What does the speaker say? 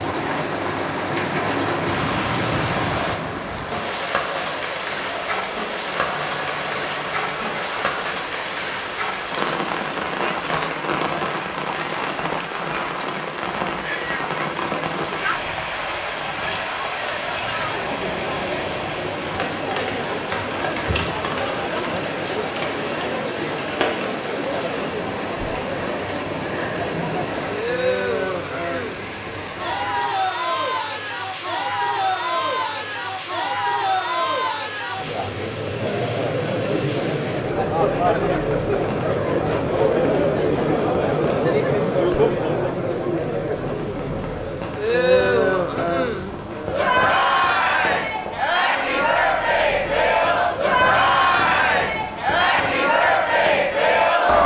(no speech)